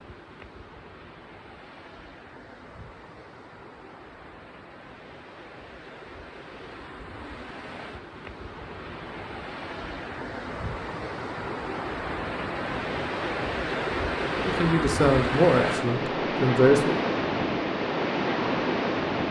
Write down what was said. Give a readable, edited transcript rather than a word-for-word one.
I think you deserve more actually than those.